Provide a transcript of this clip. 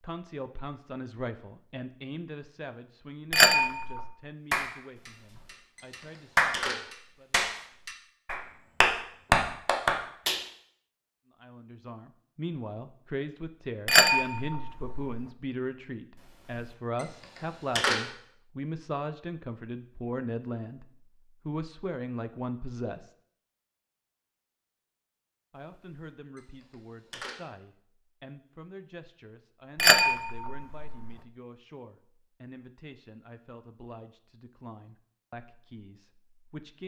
Conseil pounced on his rifle and aimed at a savage swinging a swing just 10 meters away from him. I tried to stop him, but the Islander's arm. Meanwhile, crazed with terror, the unhinged baboons beat a retreat. As for us, half laughing, we massaged and comforted poor Ned Land, who was swearing like one possessed. I often heard them repeat the word Asai, and from their gestures I understood they were inviting me to go ashore, an invitation I felt obliged to decline. Black Keys, which gave